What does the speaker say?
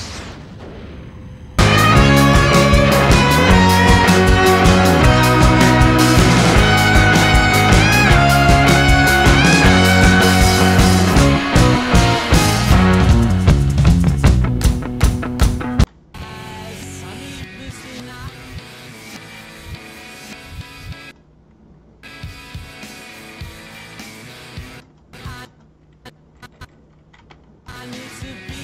I need to